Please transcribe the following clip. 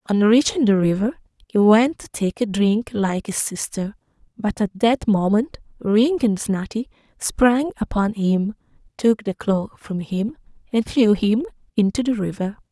On reaching the river, he went to take a drink like his sister, but at that moment Ring and Snati sprang upon him, took the cloak from him, and threw him into the river.